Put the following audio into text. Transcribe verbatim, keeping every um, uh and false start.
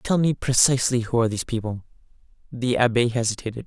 Tell me precisely who are these people? The abbé hesitated.